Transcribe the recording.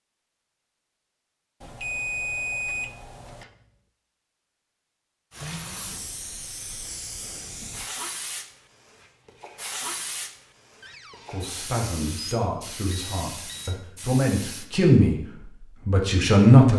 Spasm dart through his heart. Torment, kill me, but you shall not